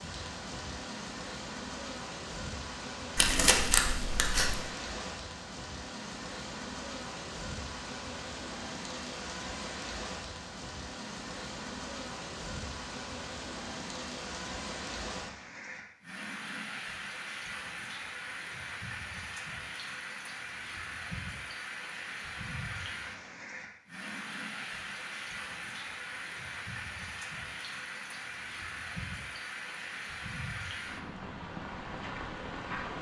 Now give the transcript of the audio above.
(no speech)